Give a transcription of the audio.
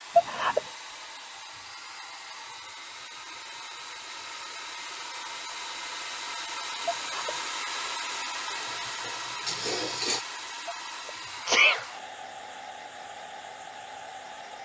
(no speech)